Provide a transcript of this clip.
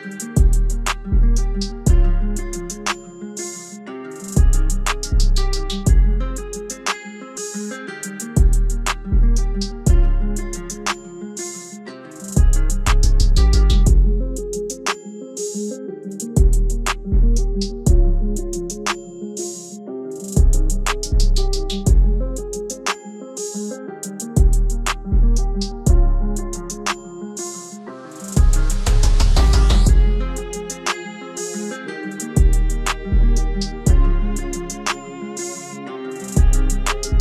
(no speech)